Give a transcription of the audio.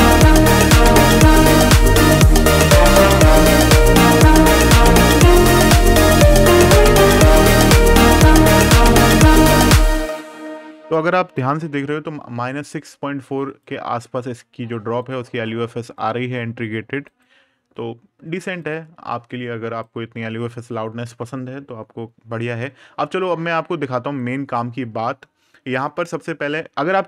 तो अगर आप ध्यान से देख रहे हो तो -6.4 के आसपास इसकी जो ड्रॉप है उसकी LUFS आ रही है इंट्रीगेटेड, तो डिसेंट है आपके लिए। अगर आपको इतनी LUFS लाउडनेस पसंद है तो आपको बढ़िया है। अब चलो अब मैं आपको दिखाता हूँ मेन काम की बात। यहाँ पर सबसे पहले अगर आप